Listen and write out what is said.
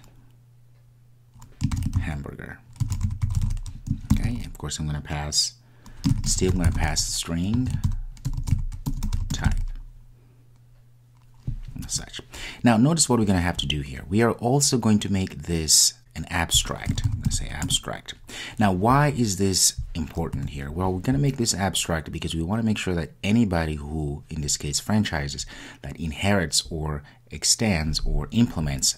hamburger. Okay, of course I'm going to pass, still going to pass string type. Such. Now notice what we're going to have to do here. We are also going to make this an abstract. I'm going to say abstract. Now why is this important here? Well, we're going to make this abstract because we want to make sure that anybody who, in this case franchises, that inherits or extends or implements